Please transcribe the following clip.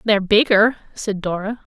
"They're bigger," said Dora.